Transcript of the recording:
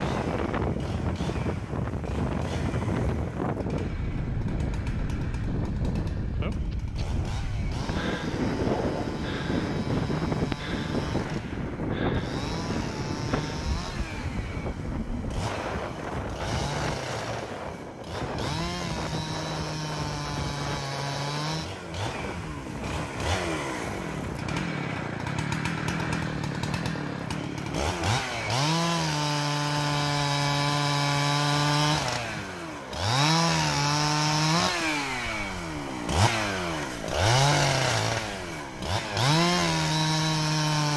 (no speech)